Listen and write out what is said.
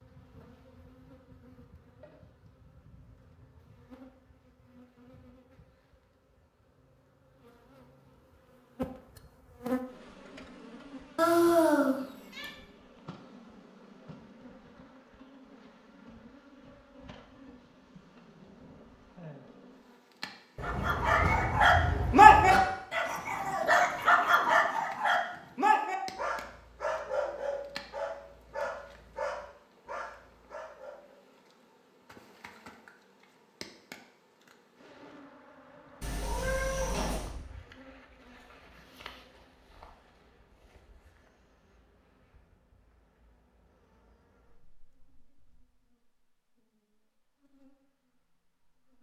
(no speech)